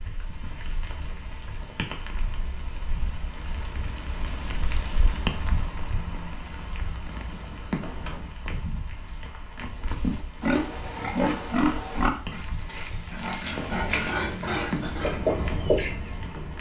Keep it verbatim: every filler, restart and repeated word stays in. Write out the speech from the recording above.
(no speech)